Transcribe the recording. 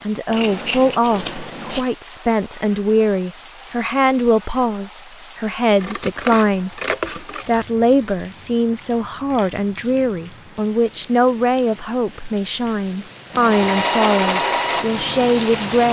And oh, full oft, quite spent and weary, her hand will pause, her head decline. That labour seems so hard and dreary, on which no ray of hope may shine. Time and sorrow will shade with grey